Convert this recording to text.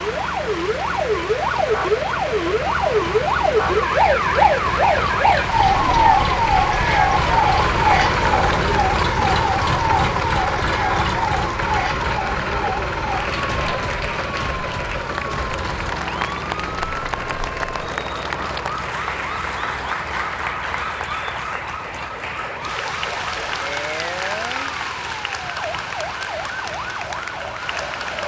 (no speech)